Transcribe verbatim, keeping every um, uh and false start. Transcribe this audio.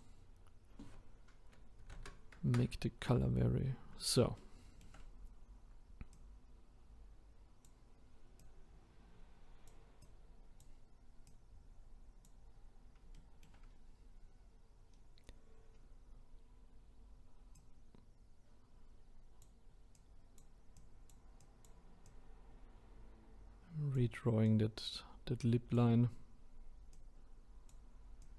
make the color vary. So redrawing that that lip line.